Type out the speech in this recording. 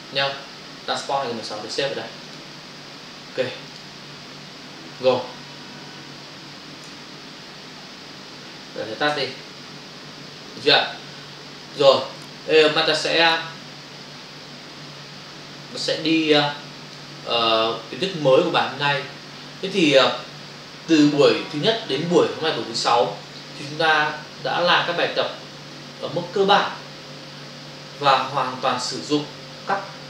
nhau ta spawn này mình xong để xếp ở đây. Ok, go rồi để tắt đi, được chưa? Rồi mà ta sẽ đi kiến thức mới của bài hôm nay. Thế thì từ buổi thứ nhất đến buổi hôm nay, buổi thứ 6 thì chúng ta đã làm các bài tập ở mức cơ bản và hoàn toàn sử dụng các